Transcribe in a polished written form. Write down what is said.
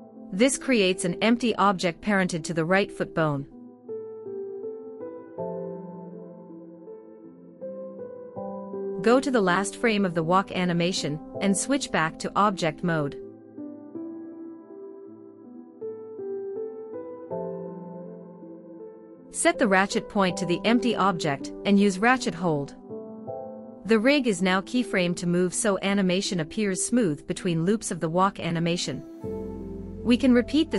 This creates an empty object parented to the right foot bone. Go to the last frame of the walk animation and switch back to object mode. Set the ratchet point to the empty object and use ratchet hold. The rig is now keyframed to move so animation appears smooth between loops of the walk animation. We can repeat this